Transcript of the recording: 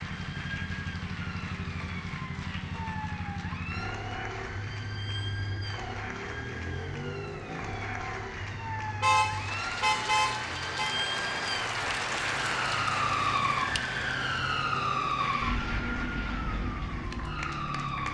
(no speech)